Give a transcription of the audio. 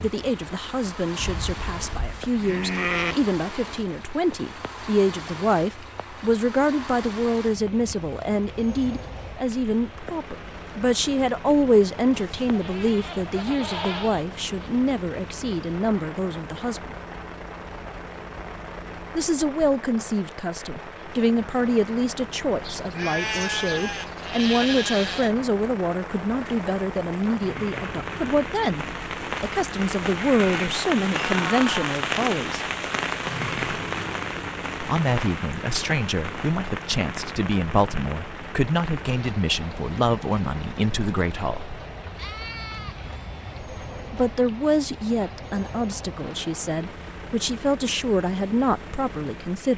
that the age of the husband should surpass by a few years, even by 15 or 20, the age of the wife, was regarded by the world as admissible and, indeed, as even proper. But she had always entertained the belief that the years of the wife should never exceed in number those of the husband. This is a well-conceived custom, giving the party at least a choice of light or shade, and one which our friends over the water could not do better than immediately adopt. But what then? The customs of the world are so many conventional follies. On that evening, a stranger who might have chanced to be in Baltimore could not have gained admission for love or money into the great hall. But there was yet an obstacle, she said, which she felt assured I had not properly considered.